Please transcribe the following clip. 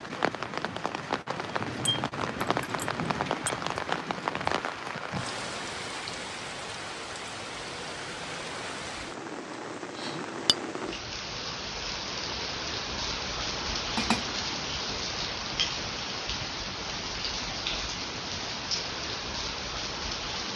(no speech)